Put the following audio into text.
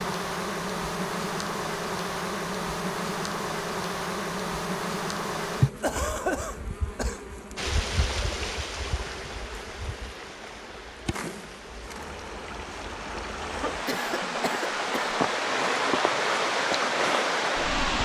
(no speech)